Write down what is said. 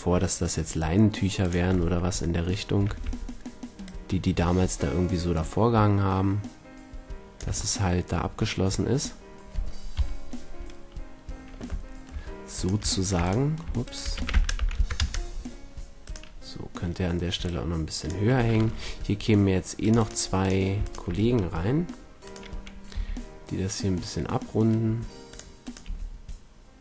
vor, dass das jetzt Leinentücher wären oder was in der Richtung, die damals da irgendwie so davor gehangen haben, dass es halt da abgeschlossen ist. Sozusagen. Ups. So, könnte er an der Stelle auch noch ein bisschen höher hängen. Hier kämen jetzt eh noch 2 Kollegen rein, die das hier ein bisschen abrunden.